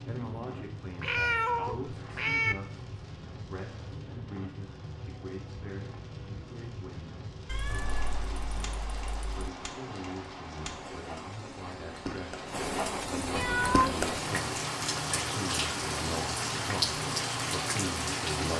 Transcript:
Etymologically, in fact, both the breath and breathing, the great spirit, and the great wind, but it's still used to apply that breath.